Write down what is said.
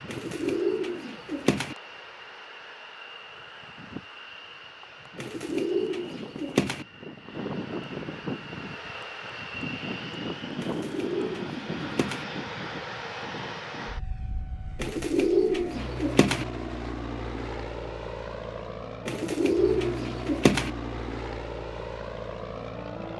(no speech)